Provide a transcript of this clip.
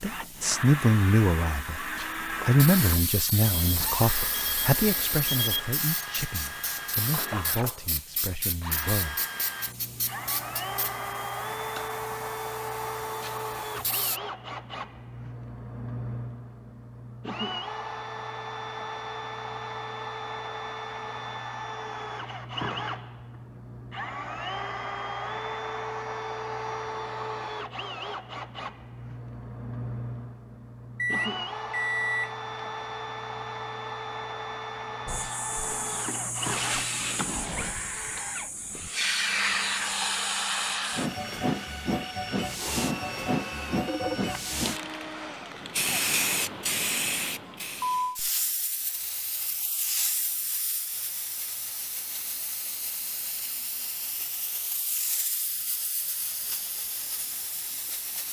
That sniveling new arrival, I remember him just now in his coffin, had the expression of a frightened chicken, the most revolting expression in the world.